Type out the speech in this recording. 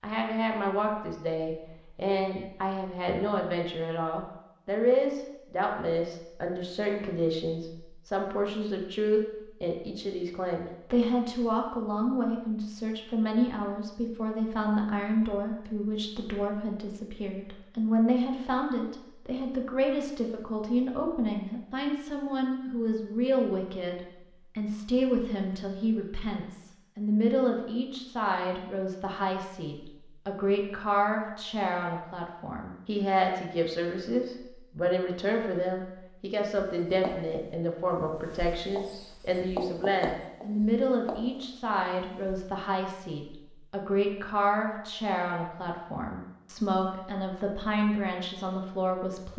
I haven't had my walk this day, and I have had no adventure at all. There is, doubtless, under certain conditions, some portions of truth in each of these claims. They had to walk a long way and to search for many hours before they found the iron door through which the dwarf had disappeared. And when they had found it, they had the greatest difficulty in opening it. Find someone who is real wicked, and stay with him till he repents. In the middle of each side rose the high seat, a great carved chair on a platform. He had to give services, but in return for them, he got something definite in the form of protection and the use of land. In the middle of each side rose the high seat, a great carved chair on a platform. Smoke, and of the pine branches on the floor was